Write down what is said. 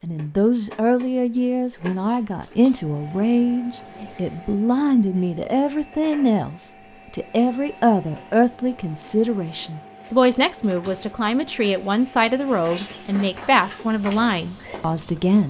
And in those earlier years, when I got into a rage, it blinded me to everything else, to every other earthly consideration. The boy's next move was to climb a tree at one side of the road and make fast one of the lines. Paused again.